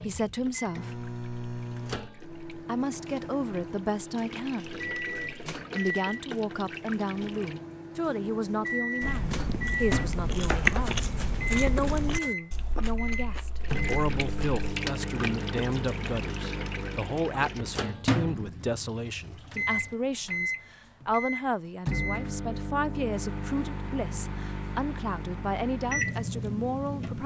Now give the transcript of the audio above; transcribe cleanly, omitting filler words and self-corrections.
He said to himself, "I must get over it the best I can," and began to walk up and down the room. Surely he was not the only man. His was not the only house. And yet no one knew, no one guessed. Horrible filth festered in the dammed-up gutters. The whole atmosphere teemed with desolation. In aspirations, Alvan Hervey and his wife spent 5 years of prudent bliss, unclouded by any doubt as to the moral propriety